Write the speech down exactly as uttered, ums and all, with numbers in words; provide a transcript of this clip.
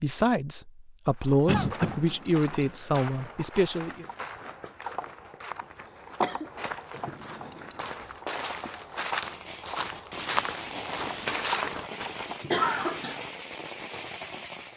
Besides, applause which irritates someone, especially if